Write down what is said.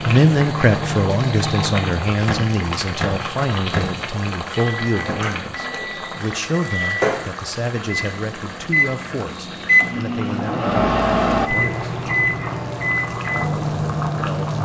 The men then crept for a long distance on their hands and knees until finally they obtained a full view of the Indians, which showed them that the savages had erected 2 rough forts and that they were now about to attack the furnace.